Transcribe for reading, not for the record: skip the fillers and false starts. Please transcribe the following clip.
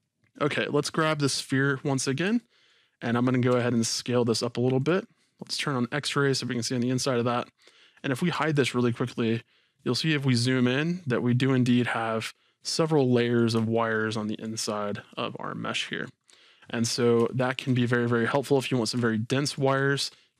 Okay, let's grab this sphere once again, and I'm going to go ahead and scale this up a little bit. Let's turn on X-ray so we can see on the inside of that. And if we hide this really quickly, you'll see if we zoom in that we do indeed have several layers of wires on the inside of our mesh here. And so that can be very, very helpful if you want some very dense wires.